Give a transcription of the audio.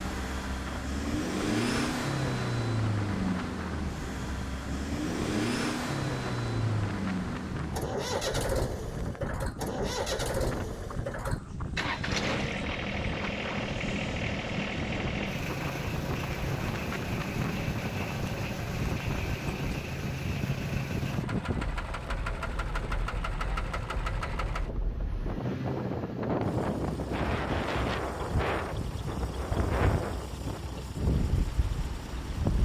(no speech)